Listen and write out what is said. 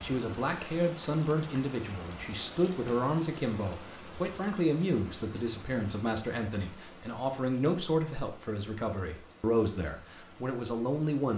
She was a black-haired, sunburnt individual. She stood with her arms akimbo, quite frankly amused at the disappearance of Master Anthony, and offering no sort of help for his recovery. Rose there, when it was a lonely one